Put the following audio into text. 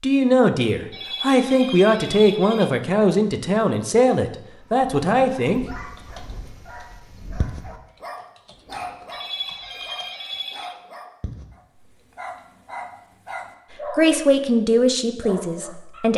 Do you know, dear, I think we ought to take one of our cows into town and sell it. That's what I think. Graceway can do as she pleases, and